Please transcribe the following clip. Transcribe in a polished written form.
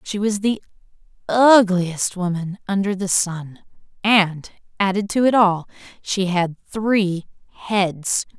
She was the ugliest woman under the sun. And, added to it all, she had 3 heads.